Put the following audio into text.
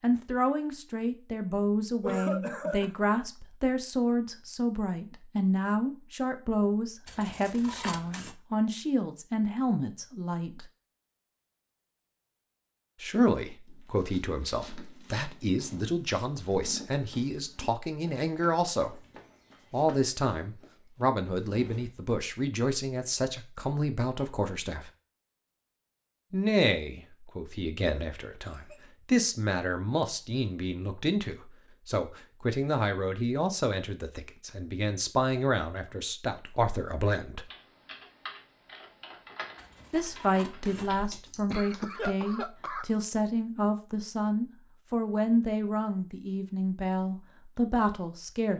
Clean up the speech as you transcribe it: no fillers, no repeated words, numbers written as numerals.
And throwing straight their bows away, They grasp their swords so bright; And now sharp blows a heavy shower On shields and helmets light. "Surely," quoth he to himself, "that is Little John's voice, and he is talking in anger also." All this time Robin Hood lay beneath the bush, rejoicing at such a comely bout of quarterstaff. "Nay," quoth he again after a time, "this matter must e'en be looked into." So, quitting the high road, he also entered the thickets, and began spying around after stout Arthur a Bland. This fight did last from break of day Till setting of the sun, For when they rung the evening bell, The battle scarce